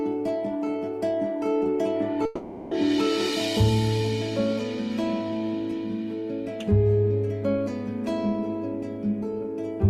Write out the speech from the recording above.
(no speech)